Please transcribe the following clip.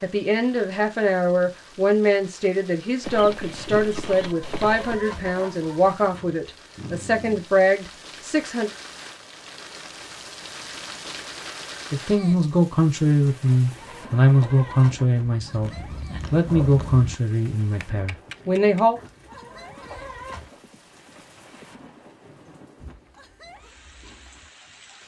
At the end of half an hour, one man stated that his dog could start a sled with 500 pounds and walk off with it. A second bragged 600. The thing must go contrary with me, and I must go contrary myself. Let me go contrary in my pair. When they halt,